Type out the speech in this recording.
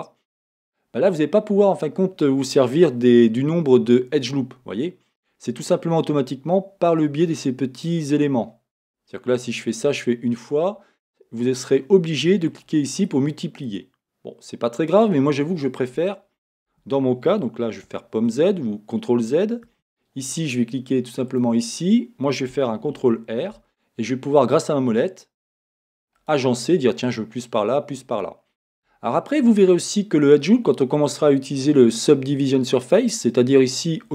Là, vous n'allez pas pouvoir en fin de compte vous servir du nombre de edge loop, voyez. C'est tout simplement automatiquement par le biais de ces petits éléments. C'est-à-dire que là, si je fais ça, je fais une fois, vous serez obligé de cliquer ici pour multiplier. Bon, c'est pas très grave, mais moi j'avoue que je préfère, dans mon cas, donc là je vais faire pomme Z ou CTRL Z. Ici, je vais cliquer tout simplement ici. Moi, je vais faire un CTRL R et je vais pouvoir, grâce à ma molette, agencer, dire tiens, je veux plus par là, plus par là. Alors après, vous verrez aussi que le edge loop, quand on commencera à utiliser le subdivision surface, c'est-à-dire ici